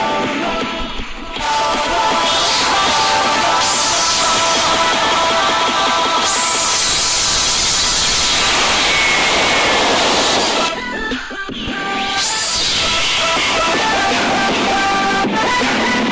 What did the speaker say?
(no speech)